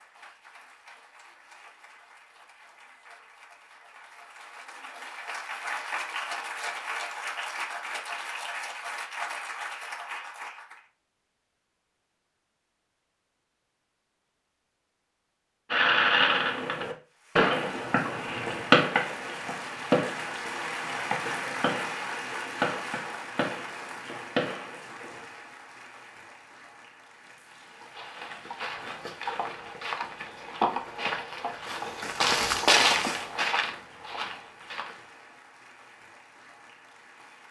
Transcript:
(no speech)